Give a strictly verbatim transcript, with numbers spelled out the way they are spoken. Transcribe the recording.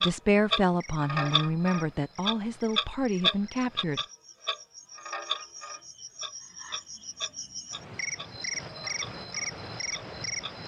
Despair fell upon him when he remembered that all his little party had been captured.